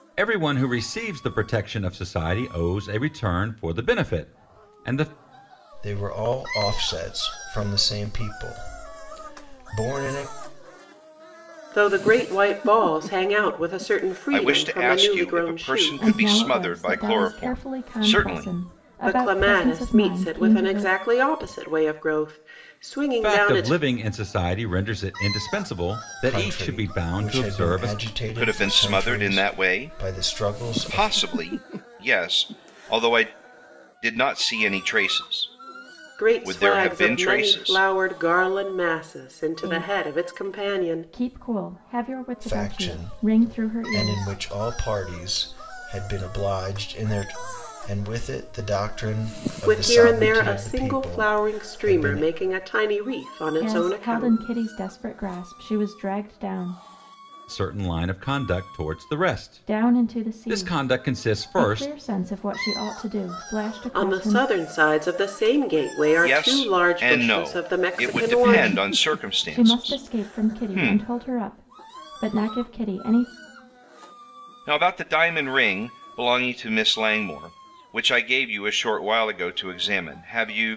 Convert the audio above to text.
Everyone who receives the protection of society owes a return for the benefit, and they were all offsets from the same people, born in it. Though the great white balls hang out with a certain freedom. I wish to ask you if a person could be smothered by chloroform. Certainly. The clematis meets it with an exactly opposite way of growth, swinging down its... The fact of living in society renders it indispensable that each should be bound to observe... Could have been smothered in that way? By the struggles... Possibly, yes, although I did not see any traces. Great Would there have been traces? Flowered garland masses into the head of its companion. Keep cool. Have your wits about you. Ring through her ears. And in which all parties had been obliged in their... And with it, the doctrine of with the here and there a single flowering streamer making a tiny wreath on its own account. Held in Kitty's desperate grasp, she was dragged down. Certain line of conduct towards the rest. Down into the sea. This conduct consists first... A clear sense of what she ought to do, flashed across on the southern sides of the same gateway are two large bushes of the Mexican It would depend on circumstances. She must escape from Kitty and hold her up, but not give Kitty any... Now about the diamond ring belonging to Miss Langmore, which I gave you a short while ago to examine. Have you